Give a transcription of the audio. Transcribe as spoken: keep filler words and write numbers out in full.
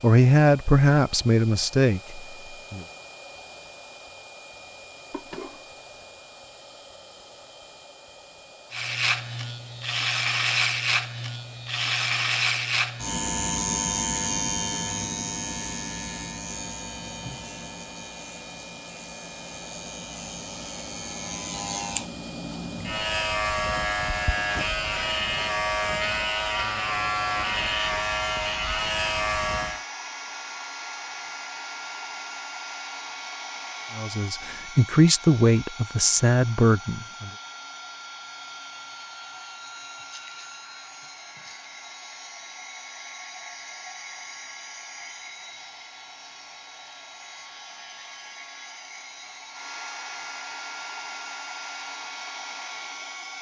Or he had, perhaps, made a mistake. Increased the weight of the sad burden.